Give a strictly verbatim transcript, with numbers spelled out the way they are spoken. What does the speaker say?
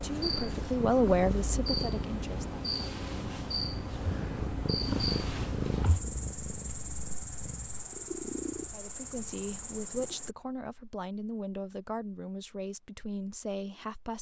You were perfectly well aware of the sympathetic interest that felt in me. By the frequency with which the corner of her blind in the window of the garden room was raised between, say, half past